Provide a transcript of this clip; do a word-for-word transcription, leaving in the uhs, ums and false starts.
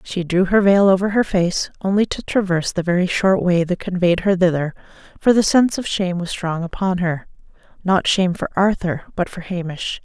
She drew her veil over her face, only to traverse the very short way that conveyed her thither, for the sense of shame was strong upon her. Not shame for Arthur, but for Hamish.